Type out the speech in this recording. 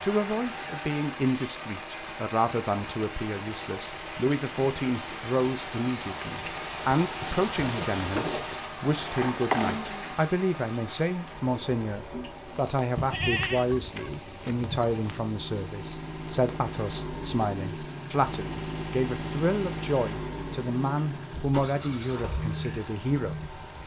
To avoid being indiscreet, rather than to appear useless, Louis XIV rose immediately, and, approaching his Eminence, wished him good night. I believe I may say, Monseigneur, that I have acted wisely in retiring from the service, said Athos, smiling. Flattery gave a thrill of joy to the man whom already Europe considered a hero.